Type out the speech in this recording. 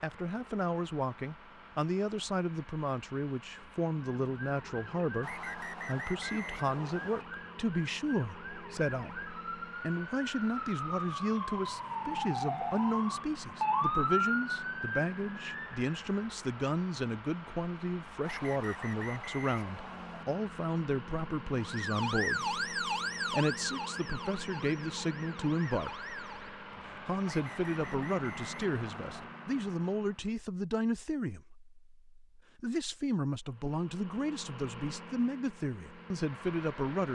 After half an hour's walking, on the other side of the promontory which formed the little natural harbor, I perceived Hans at work. "To be sure," said I. "And why should not these waters yield to us fishes of unknown species? The provisions, the baggage, the instruments, the guns, and a good quantity of fresh water from the rocks around, all found their proper places on board. And at 6 the professor gave the signal to embark. Hans had fitted up a rudder to steer his vessel. These are the molar teeth of the Dinotherium. This femur must have belonged to the greatest of those beasts, the Megatherium. Hans had fitted up a rudder